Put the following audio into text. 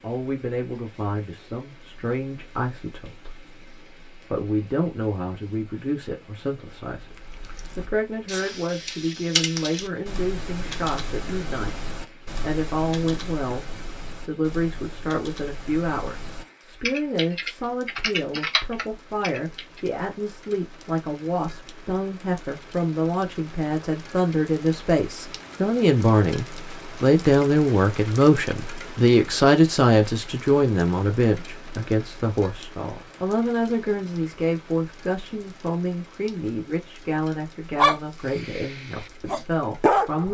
All we've been able to find is some strange isotope, but we don't know how to reproduce it or synthesize it. The pregnant herd was to be given labor-inducing shots at midnight, and if all went well, deliveries would start within a few hours. Spewing a solid tail of purple fire, the Atlas leaped like a wasp-stung heifer from the launching pads and thundered into space. Johnny and Barney laid down their work and motioned the excited scientists to join them on a bench against the horse stall. 11 other Guernseys gave forth gushing, foaming, cream-mead, rich gallon after gallon of great milk that fell from